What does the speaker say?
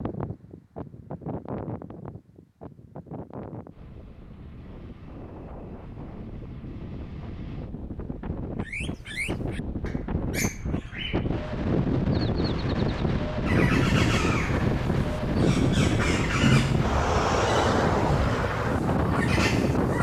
(no speech)